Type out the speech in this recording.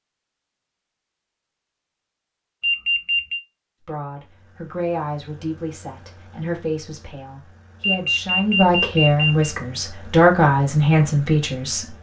Broad, her gray eyes were deeply set, and her face was pale. He had shiny black hair and whiskers, dark eyes, and handsome features.